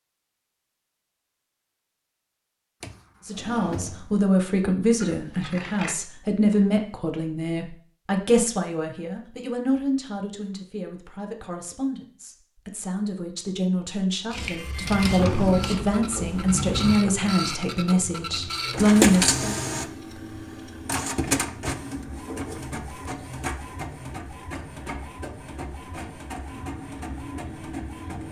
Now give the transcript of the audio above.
Sir Charles, although a frequent visitor at her house, had never met Quadling there. "I guess why you are here, but you are not entitled to interfere with private correspondence." At sound of which the General turned sharply to find Delacour advancing and stretching out his hand to take the message. Loneliness.